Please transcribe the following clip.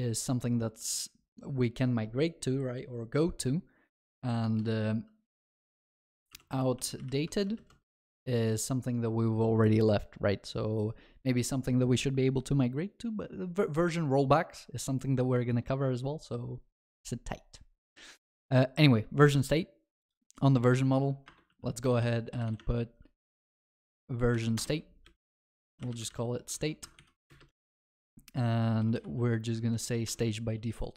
is something that's we can migrate to, right, or go to, and outdated is something that we've already left, right? So maybe something that we should be able to migrate to, but version rollbacks is something that we're going to cover as well, so sit tight. Anyway, version state on the version model, let's go ahead and put version state. We'll just call it state, and we're just going to say stage by default.